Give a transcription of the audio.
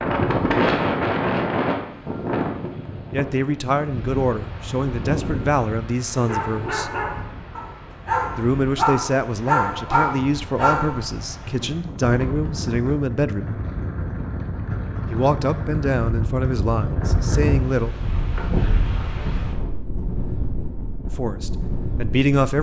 Yet they retired in good order, showing the desperate valor of these sons of hers. The room in which they sat was large, apparently used for all purposes: kitchen, dining room, sitting room, and bedroom. He walked up and down in front of his lines, saying little, Forrest, and beating off every